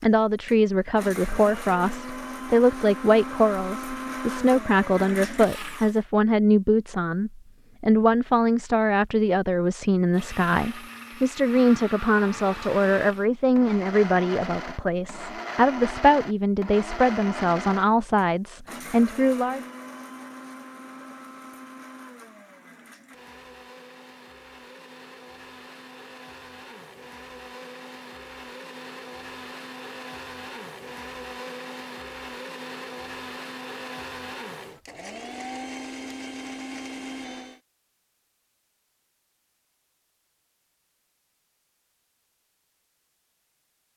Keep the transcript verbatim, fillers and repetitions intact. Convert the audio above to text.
and all the trees were covered with hoarfrost. They looked like white corals. The snow crackled underfoot, as if one had new boots on, and one falling star after the other was seen in the sky. Mister Green took upon himself to order everything and everybody about the place. Out of the spout even did they spread themselves on all sides, and through large...